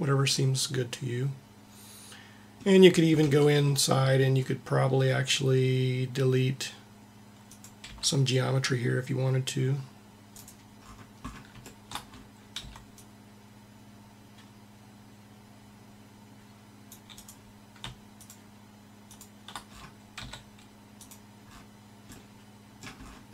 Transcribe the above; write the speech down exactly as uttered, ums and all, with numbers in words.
whatever seems good to you. And you could even go inside and you could probably actually delete some geometry here if you wanted to.